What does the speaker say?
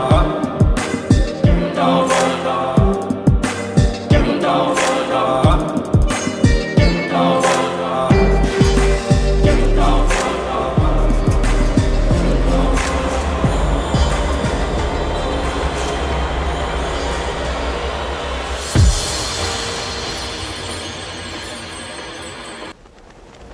(no speech)